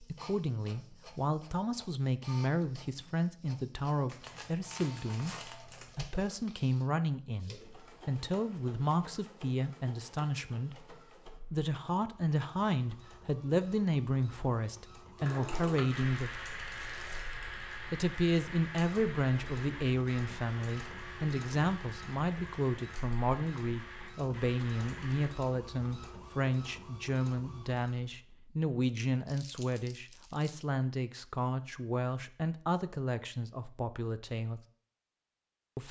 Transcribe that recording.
Accordingly, while Thomas was making merry with his friends in the tower of Ercildoune, a person came running in, and told, with marks of fear and astonishment, that a hart and a hind had left the neighbouring forest, and were parading the... It appears in every branch of the Aryan family, and examples might be quoted from modern Greek, Albanian, Neapolitan, French, German, Danish, Norwegian and Swedish, Icelandic, Scotch, Welsh, and other collections of popular tales.